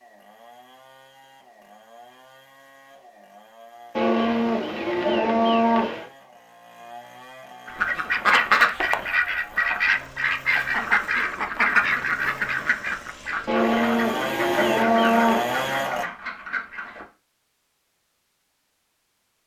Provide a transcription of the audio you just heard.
(no speech)